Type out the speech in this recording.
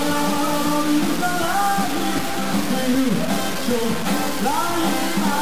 (no speech)